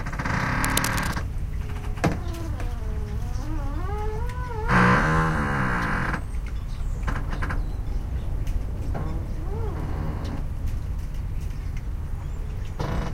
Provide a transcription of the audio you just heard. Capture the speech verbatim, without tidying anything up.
(no speech)